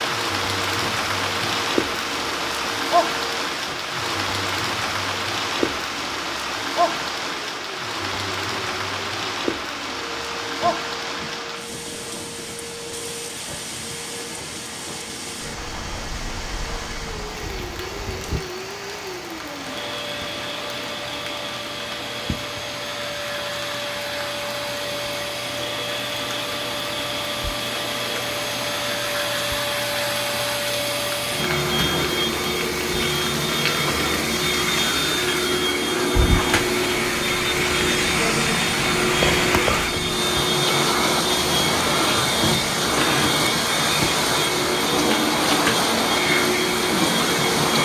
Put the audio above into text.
(no speech)